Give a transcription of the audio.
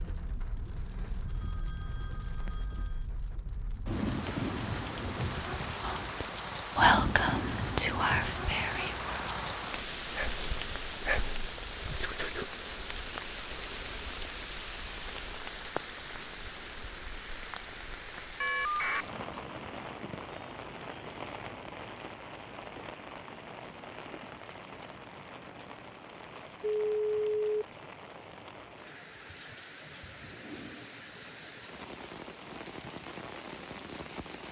Welcome to our fairy world.